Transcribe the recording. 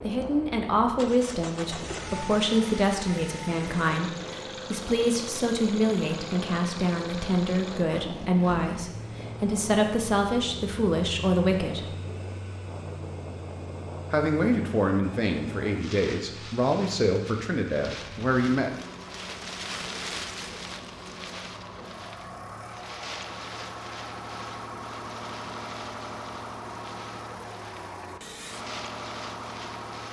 The hidden and awful wisdom which apportions the destinies of mankind is pleased so to humiliate and cast down the tender, good, and wise, and to set up the selfish, the foolish, or the wicked. Having waited for him in vain for 80 days, Raleigh sailed for Trinidad, where he met.